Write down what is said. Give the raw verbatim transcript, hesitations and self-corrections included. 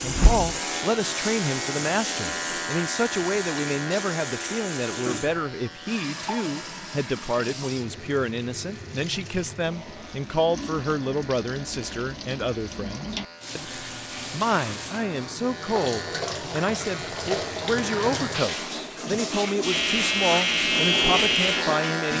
And Paul, let us train him for the master, and in such a way that we may never have the feeling that it were better if he, too, had departed when he was pure and innocent." Then she kissed them and called for her little brother and sister and other friends. "My, I am so cold." And I said, "Well, where's your overcoat?" Then he told me it was too small and his papa can't buy him any